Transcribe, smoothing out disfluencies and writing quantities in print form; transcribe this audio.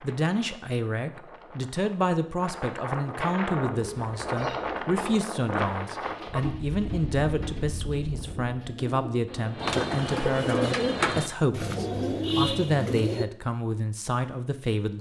The Danish Eirik, deterred by the prospect of an encounter with this monster, refused to advance, and even endeavored to persuade his friend to give up the attempt to enter Paragon as hopeless. After that they had come within sight of the favored